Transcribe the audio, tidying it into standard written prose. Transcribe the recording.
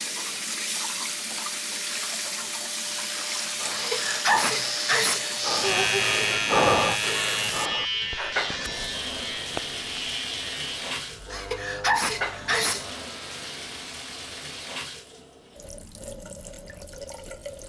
(no speech)